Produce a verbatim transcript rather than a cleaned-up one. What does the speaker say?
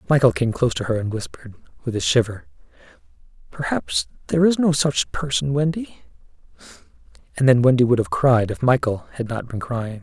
Michael came close to her and whispered, with a shiver, "Perhaps there is no such person, Wendy." And then Wendy would have cried if Michael had not been crying.